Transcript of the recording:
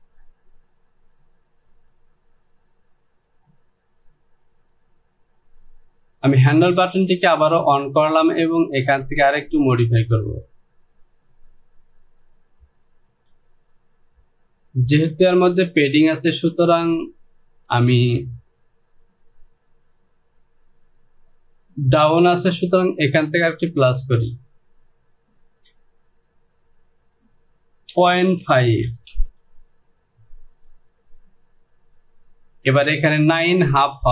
আমি হ্যান্ডেল বাটনটিকে আবারও অন করলাম এবং এখান থেকে আরেকটু মডিফাই করব। যেহেতু এর মধ্যে পেডিং আছে সুতরাং আমি ডাউন আছে সুতরাং এখান থেকে আরেকটি প্লাস করি 0.5। এবার এখানে 9 হাফ